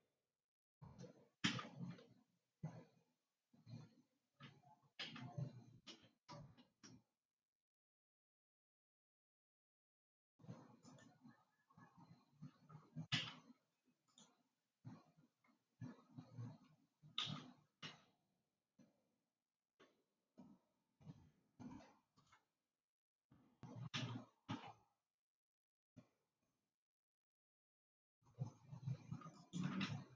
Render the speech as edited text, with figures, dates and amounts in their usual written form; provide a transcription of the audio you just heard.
(no speech)